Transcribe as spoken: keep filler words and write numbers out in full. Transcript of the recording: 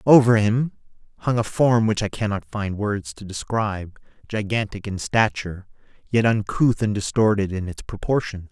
Over him hung a form which I cannot find words to describe, gigantic in stature, yet uncouth and distorted in its proportions.